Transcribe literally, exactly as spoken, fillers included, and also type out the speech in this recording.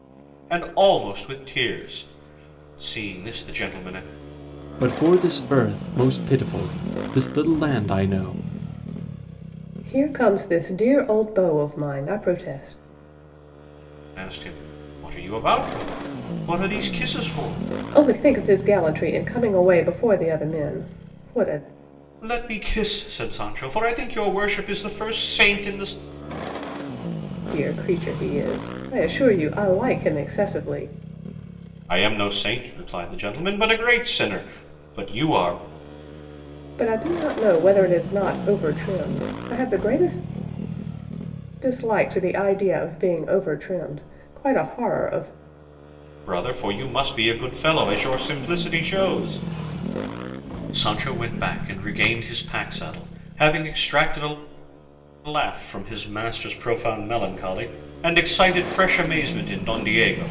and almost with tears. Seeing this, the gentleman, "But for this earth most pitiful, this little land I know." "Here comes this dear old beau of mine, I protest." Asked him, "What are you about, brother? What are these kisses for?" "Only think of his gallantry in coming away before the other men. What a—" "Let me kiss," said Sancho, "for I think your worship is the first saint in this—" "Dear creature he is. I assure you I like him excessively." "I am no saint," replied the gentleman, "but a great sinner. But you are—" "But I do not know whether it is not over-trimmed. I have the greatest dislike to the idea of being over-trimmed. Quite a horror of—" "Brother, for you must be a good fellow, as your simplicity shows." Sancho went back and regained his pack-saddle, having extracted a laugh from his master's profound melancholy, and excited fresh amazement in Don Diego.